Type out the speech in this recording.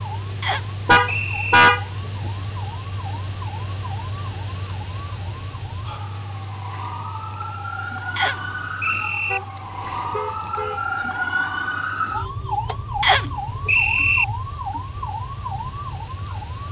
(no speech)